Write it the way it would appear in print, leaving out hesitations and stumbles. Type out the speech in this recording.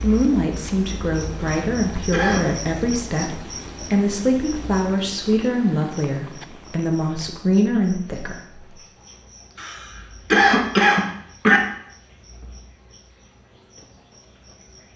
Moonlight seemed to grow brighter and purer at every step, and the sleeping flowers sweeter and lovelier, and the moss greener and thicker.